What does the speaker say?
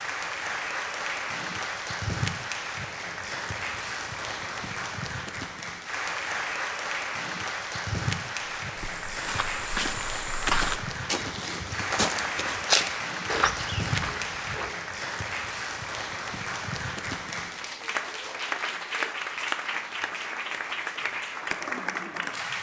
(no speech)